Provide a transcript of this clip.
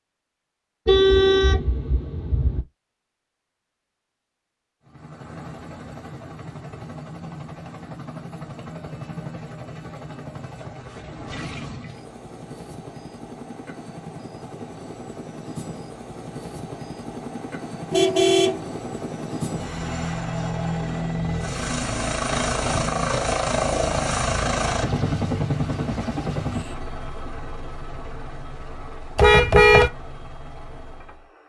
(no speech)